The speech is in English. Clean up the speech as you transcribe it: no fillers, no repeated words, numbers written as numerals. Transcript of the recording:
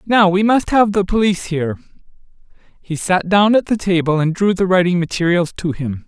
Now, we must have the police here." He sat down at the table and drew the writing materials to him.